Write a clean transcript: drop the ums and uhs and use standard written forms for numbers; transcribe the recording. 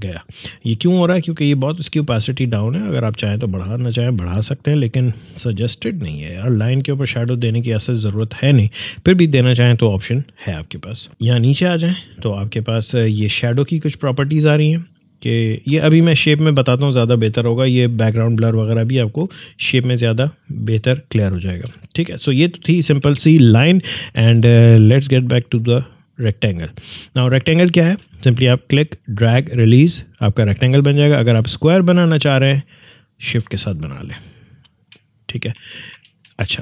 गया। ये क्यों हो रहा है? क्योंकि ये बहुत इसकी ओपेसिटी डाउन है। अगर आप चाहें तो बढ़ाना चाहें बढ़ा सकते हैं, लेकिन सजेस्टेड नहीं है यार। लाइन के ऊपर शेडो देने की ऐसा ज़रूरत है नहीं, फिर भी देना चाहें तो ऑप्शन है आपके पास। यहाँ नीचे आ जाएं तो आपके पास ये शेडो की कुछ प्रॉपर्टीज़ आ रही हैं कि ये अभी मैं शेप में बताता हूँ, ज़्यादा बेहतर होगा। ये बैकग्राउंड ब्लर वगैरह भी आपको शेप में ज़्यादा बेहतर क्लियर हो जाएगा। ठीक है, सो ये तो थी simple C line and let's get back to the rectangle. Now rectangle क्या है? सिंपली आप क्लिक ड्रैग रिलीज़, आपका रेक्टेंगल बन जाएगा। अगर आप स्क्वायर बनाना चाह रहे हैं शिफ्ट के साथ बना लें। ठीक है, अच्छा